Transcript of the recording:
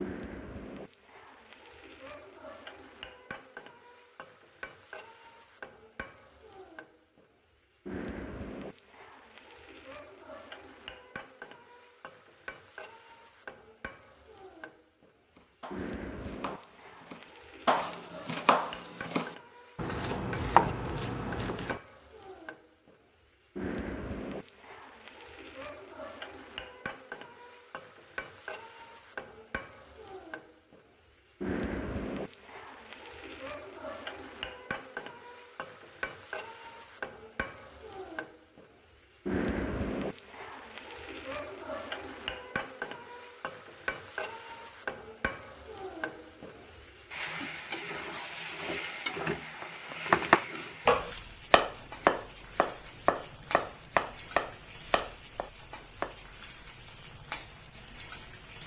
(no speech)